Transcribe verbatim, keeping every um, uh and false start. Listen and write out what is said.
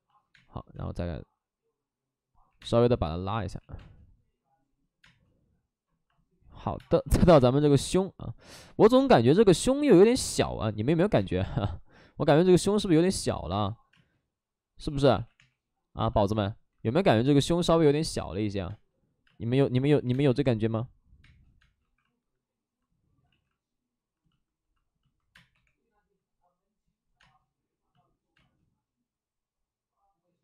好，然后再稍微的把它拉一下。好的，再到咱们这个胸啊，我总感觉这个胸又有点小啊，你们有没有感觉？我感觉这个胸是不是有点小了？是不是啊，宝子们有没有感觉这个胸稍微有点小了一些啊？你们有你们有你们有这感觉吗？